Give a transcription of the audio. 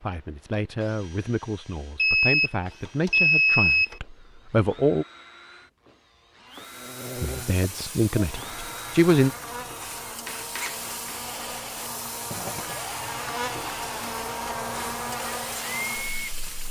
5 minutes later, rhythmical snores proclaimed the fact that nature had triumphed over all beds in Connecticut. She was in